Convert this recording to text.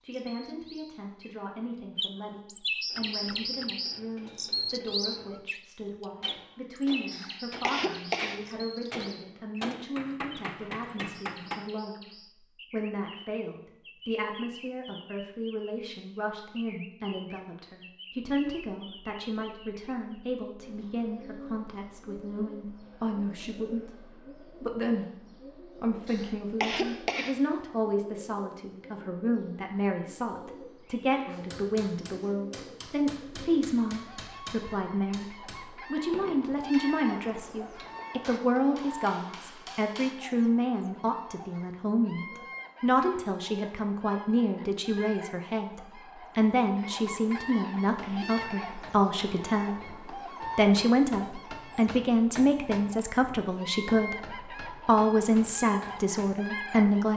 She abandoned the attempt to draw anything from Letty, and went into the next room, the door of which stood wide. Between them, her father and she had originated a mutually protective atmosphere of love. When that failed, the atmosphere of earthly relation rushed in and enveloped her. She turned to go, that she might return, able to begin her contest with ruin. I know she wouldn't, but then I'm thinking of Letty. It was not always the solitude of her room that Mary sought, to get out of the wind of the world. Then please, Mom, replied Mary, would you mind letting Jemima dress you? If the world is God's, every true man ought to feel at home in it. Not until she had come quite near did she raise her head, and then she seemed to know nothing of her, all she could tell. Then she went up and began to make things as comfortable as she could. All was in sad disorder and neglect.